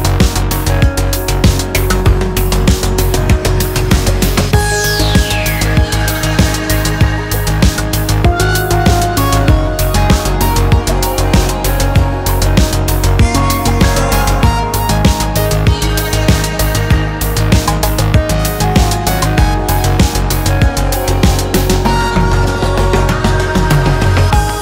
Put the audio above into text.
(no speech)